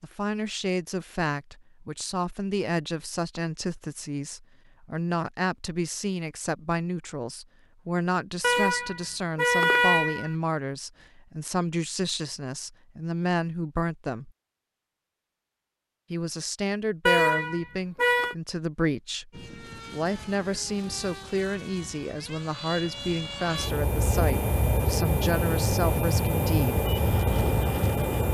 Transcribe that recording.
The finer shades of fact, which soften the edge of such antitheses, are not apt to be seen except by neutrals, who are not distressed to discern some folly in martyrs, and some judiciousness in the men who burnt them. He was a standard-bearer leaping into the breach. Life never seems so clear and easy as when the heart is beating faster at the sight of some generous self-risking deed.